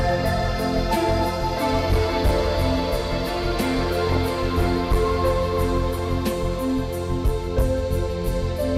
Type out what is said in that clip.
(no speech)